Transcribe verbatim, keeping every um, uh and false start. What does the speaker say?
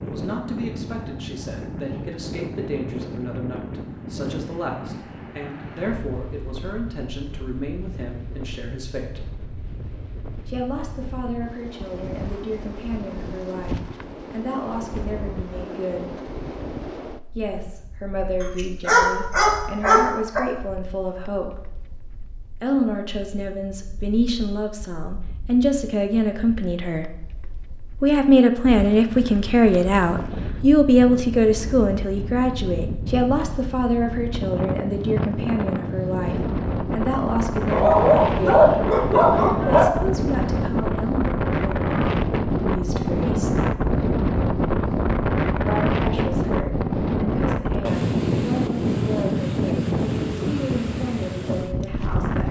It was not to be expected, she said, that he could escape the dangers of another night, such as the last, and, therefore, it was her intention to remain with him and share his fate. She had lost the father of her children and the dear companion of her life, and that loss could never be made good. Yes, her mother agreed gently, and her heart was grateful and full of hope. Eleanor chose Nevin's Venetian love song, and Jessica again accompanied her. "We have made a plan, and if we can carry it out, you will be able to go to school until you graduate." She had lost the father of her children and the dear companion of her life, and that loss could never be made good. "But suppose we ought to call on Eleanor before the wedding," mused Grace. Bob Crash was hurt, and Cousin Anne, who loved little Flora her cook, speedily informed everybody in the house that